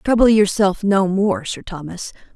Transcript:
Trouble yourself no more, Sir Thomas.